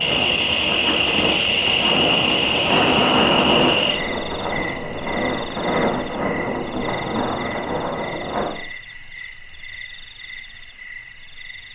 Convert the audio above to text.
(no speech)